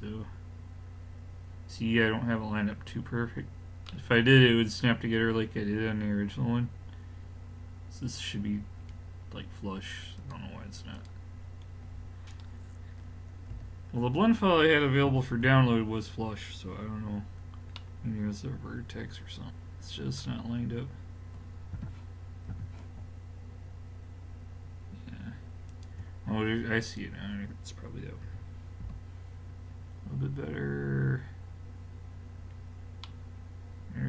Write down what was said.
So, see, I don't have it lined up too perfect. If I did, it would snap together like I did on the original one. So this should be like flush. I don't know why it's not. Well, the blend file I had available for download was flush, so I don't know. Maybe it's a vertex or something. It's just not lined up. Yeah. Oh, I see it now. It's probably up. A little bit better.